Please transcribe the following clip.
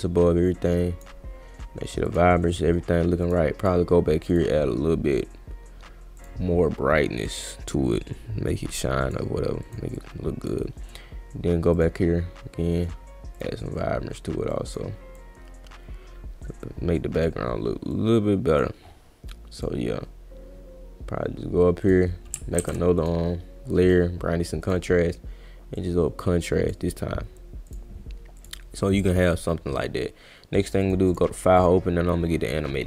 above everything. Make sure the vibrance, everything looking right. Probably go back here, add a little bit more brightness to it, make it shine or whatever, make it look good. Then go back here again, add some vibrance to it also, make the background look a little bit better. So yeah, probably just go up here, make another layer, brightness and contrast, and just up contrast this time, so you can have something like that. Next thing we do, go to file, open, and I'm gonna get the animated